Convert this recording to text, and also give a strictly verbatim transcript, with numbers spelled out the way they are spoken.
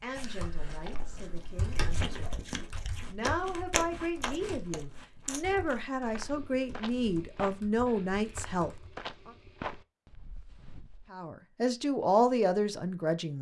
and gentle knight, said the king unto Sir Tristram, now have I great need of you. Never had I so great need of no knight's help, power, as do all the others ungrudgingly.